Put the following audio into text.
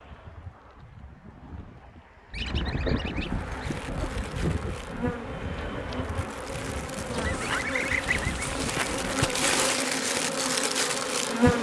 (no speech)